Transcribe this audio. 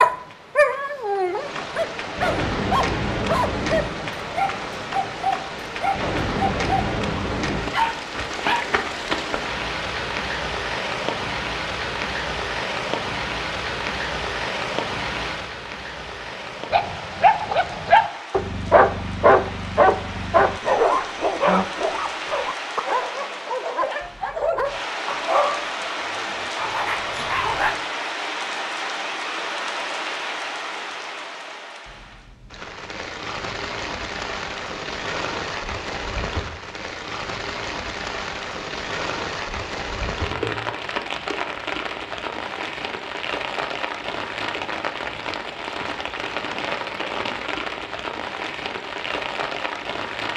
(no speech)